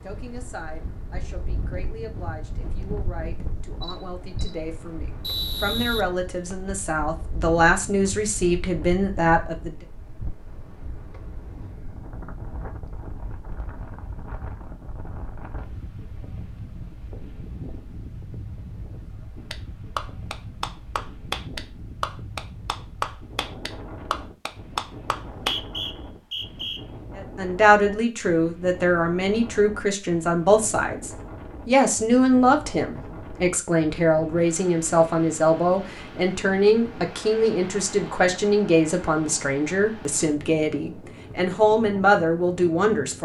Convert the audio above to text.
Joking aside, I shall be greatly obliged if you will write to Aunt Wealthy today for me. From their relatives in the South, the last news received had been that of the undoubtedly true that there are many true Christians on both sides. Yes, knew and loved him, exclaimed Harold, raising himself on his elbow and turning a keenly interested, questioning gaze upon the stranger, assumed gaiety. And home and mother will do wonders for